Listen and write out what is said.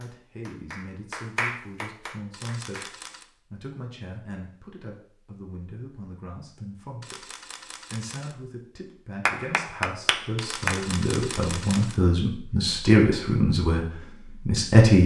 Hey, isn't it so beautiful just before sunset? I took my chair and put it out of the window upon the grass, then followed it, and sat with it tipped back against the house, close by the window of one of those mysterious rooms where Miss Etty